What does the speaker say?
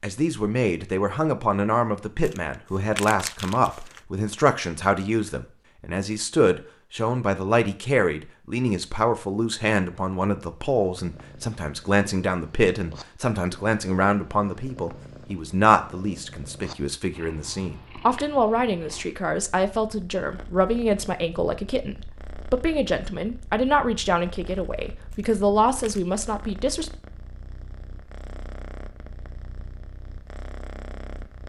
As these were made, they were hung upon an arm of the pitman who had last come up, with instructions how to use them, and as he stood, shown by the light he carried, leaning his powerful loose hand upon one of the poles, and sometimes glancing down the pit, and sometimes glancing around upon the people, he was not the least conspicuous figure in the scene. Often while riding the streetcars, I have felt a germ rubbing against my ankle like a kitten. But being a gentleman, I did not reach down and kick it away, because the law says we must not be disrespectful.